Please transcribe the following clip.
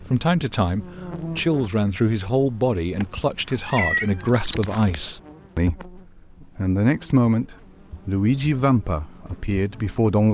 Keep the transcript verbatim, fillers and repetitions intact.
From time to time, chills ran through his whole body and clutched his heart in a grasp of ice. And the next moment, Luigi Vampa appeared before Don